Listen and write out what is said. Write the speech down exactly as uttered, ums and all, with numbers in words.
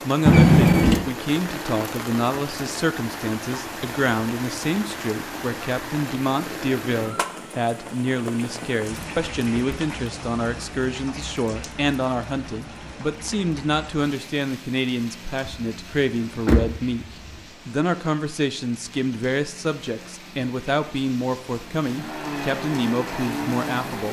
Among other things, we came to talk of the Nautilus's circumstances aground in the same strait where Captain Dumont d'Urville had nearly miscarried, questioned me with interest on our excursions ashore and on our hunting, but seemed not to understand the Canadian's passionate craving for red meat. Then our conversation skimmed various subjects, and without being more forthcoming, Captain Nemo proved more affable.